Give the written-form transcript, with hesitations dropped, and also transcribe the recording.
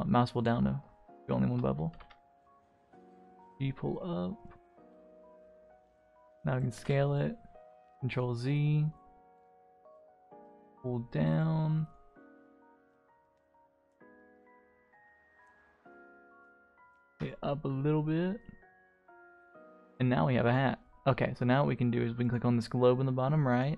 Mouse wheel down though. Only one bubble. G pull up. Now we can scale it. Control Z. Pull down. Okay, up a little bit. And now we have a hat. Okay, so now what we can do is we can click on this globe in the bottom right.